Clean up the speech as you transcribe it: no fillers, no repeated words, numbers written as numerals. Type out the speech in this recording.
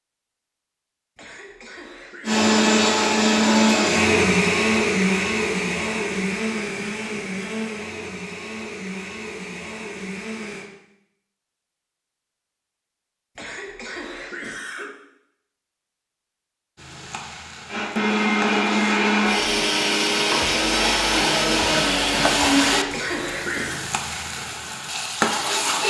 (no speech)